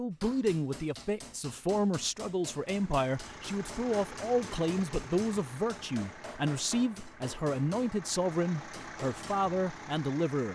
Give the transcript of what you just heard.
Brooding with the effects of former struggles for empire, she would throw off all claims but those of virtue, and receive as her anointed sovereign her father and deliverer.